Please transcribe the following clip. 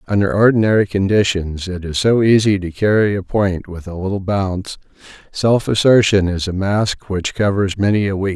Under ordinary conditions, it is so easy to carry a point with a little bounce. Self-assertion is a mask which covers many a weakness.